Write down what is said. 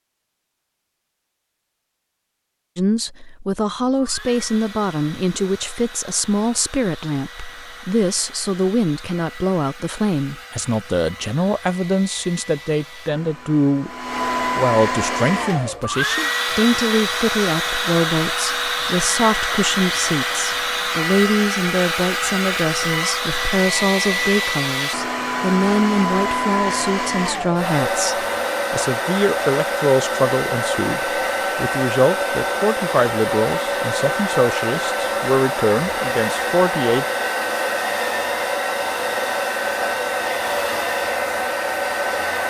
with a hollow space in the bottom into which fits a small spirit lamp. This so the wind cannot blow out the flame. Has not the general evidence since that date tended to strengthen his position? Daintily fitted up rowboats with soft cushioned seats, the ladies in their bright summer dresses with parasols of gay colors, the men in white floral suits and straw hats. A severe electoral struggle ensued, with the result that 45 liberals and 7 socialists were returned against 48.